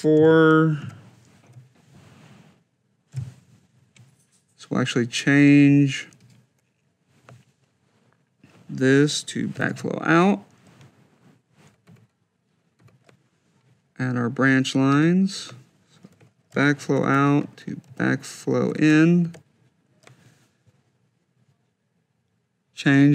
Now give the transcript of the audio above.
4. So we'll actually change this to backflow out. Add our branch lines. So backflow out to backflow in. Change